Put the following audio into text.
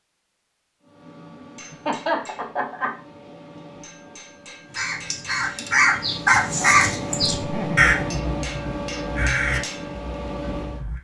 (no speech)